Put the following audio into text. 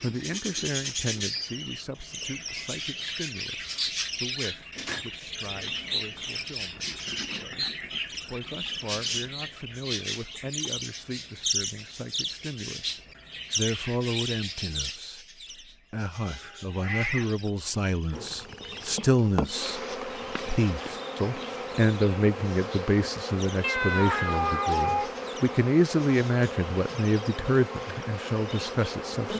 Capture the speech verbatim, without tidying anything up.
For the interfering tendency, we substitute the psychic stimulus, the wish, which strives for its fulfillment. For thus far, we are not familiar with any other sleep-disturbing psychic stimulus. There followed emptiness, a hush of unutterable silence, stillness, peace, and of making it the basis of an explanation of the dream. We can easily imagine what may have deterred them, and shall discuss it subsequently.